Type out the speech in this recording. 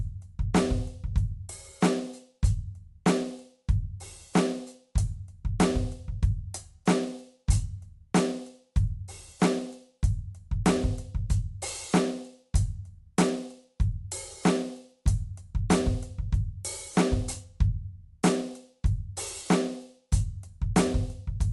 (no speech)